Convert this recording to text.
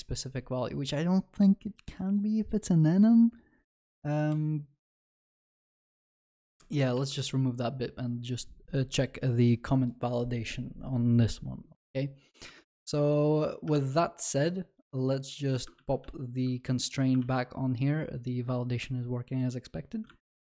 specific value, which I don't think it can be if it's an enum. Yeah, let's just remove that bit and just check the comment validation on this one. Okay, so with that said, let's just pop the constraint back on here. The validation is working as expected.